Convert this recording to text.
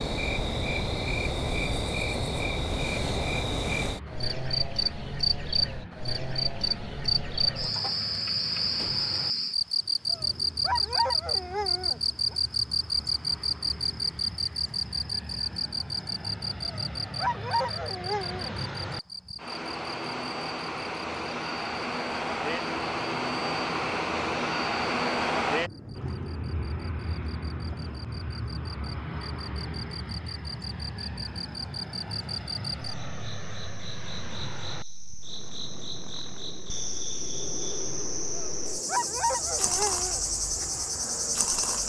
(no speech)